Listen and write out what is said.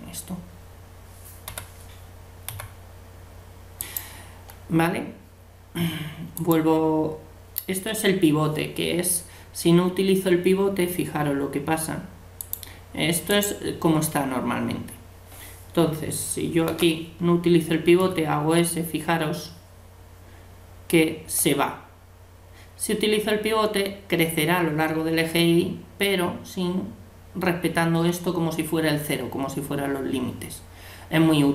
esto. ¿Vale? Vuelvo... Esto es el pivote, que es... Si no utilizo el pivote, fijaros lo que pasa. Esto es como está normalmente. Entonces, si yo aquí no utilizo el pivote, hago ese, fijaros que se va. Si utilizo el pivote, crecerá a lo largo del eje Y, pero respetando esto como si fuera el cero, como si fueran los límites. Es muy útil.